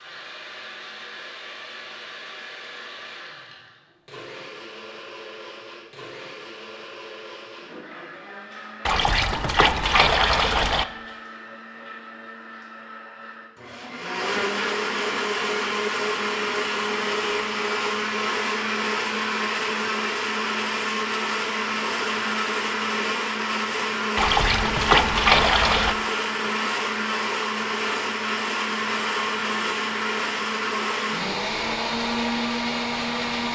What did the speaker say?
(no speech)